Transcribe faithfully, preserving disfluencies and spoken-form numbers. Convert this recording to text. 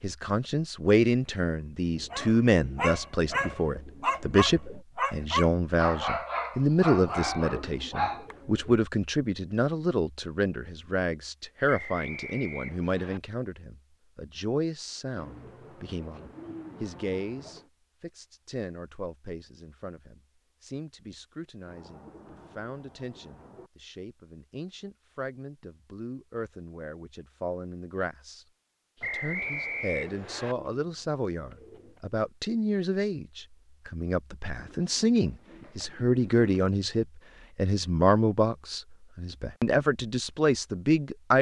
His conscience weighed in turn these two men thus placed before it, the bishop and Jean Valjean. In the middle of this meditation, which would have contributed not a little to render his rags terrifying to anyone who might have encountered him, a joyous sound became audible. His gaze, fixed ten or twelve paces in front of him, seemed to be scrutinizing with profound attention the shape of an ancient fragment of blue earthenware which had fallen in the grass. He turned his head and saw a little Savoyard, about ten years of age, coming up the path and singing, his hurdy-gurdy on his hip and his marmot box on his back, in an effort to displace the big